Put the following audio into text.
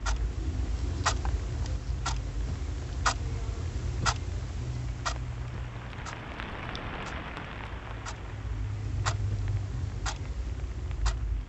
(no speech)